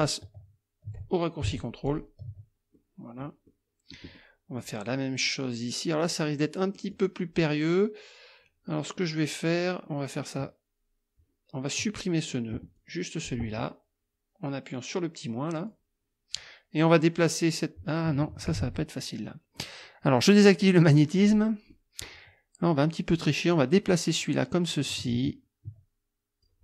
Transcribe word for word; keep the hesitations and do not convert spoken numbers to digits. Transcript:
grâce au raccourci contrôle. Voilà. On va faire la même chose ici. Alors là, ça risque d'être un petit peu plus périlleux. Alors ce que je vais faire, on va faire ça. On va supprimer ce nœud, juste celui-là, en appuyant sur le petit moins là. Et on va déplacer cette... Ah non, ça, ça va pas être facile là. Alors je désactive le magnétisme. Là, on va un petit peu tricher, on va déplacer celui-là comme ceci.